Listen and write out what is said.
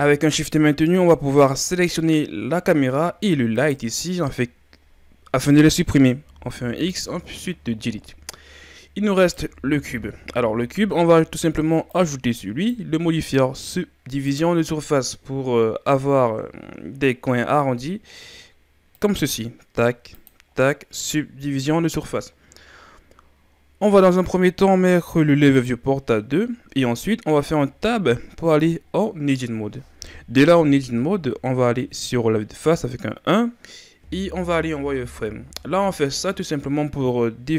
Avec un Shift maintenu, on va pouvoir sélectionner la caméra et le light ici afin de le supprimer. On fait un X, ensuite delete. Il nous reste le cube. Alors le cube, on va tout simplement ajouter sur lui le modifier subdivision de surface pour avoir des coins arrondis comme ceci. Tac, tac, subdivision de surface. On va dans un premier temps mettre le level viewport à 2 et ensuite on va faire un tab pour aller en edit mode. Dès là en edit mode, on va aller sur la face avec un 1 et on va aller en wireframe. Là on fait ça tout simplement pour